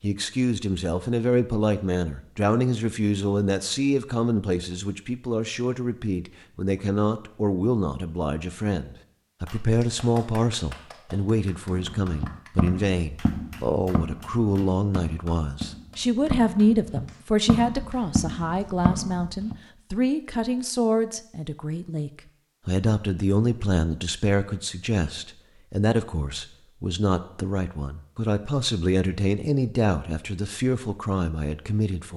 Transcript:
He excused himself in a very polite manner, drowning his refusal in that sea of commonplaces which people are sure to repeat when they cannot or will not oblige a friend. I prepared a small parcel and waited for his coming, but in vain. Oh, what a cruel long night it was. She would have need of them, for she had to cross a high glass mountain, 3 cutting swords, and a great lake. I adopted the only plan that despair could suggest, and that, of course, was not the right one. Could I possibly entertain any doubt after the fearful crime I had committed for